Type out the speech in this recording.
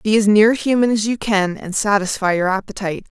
Be as near human as you can and satisfy your appetite.